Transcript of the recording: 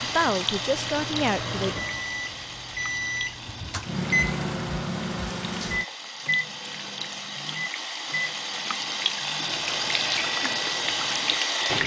Valves were just starting out for the